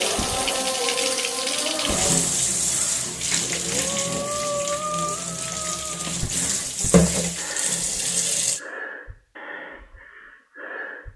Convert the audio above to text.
(no speech)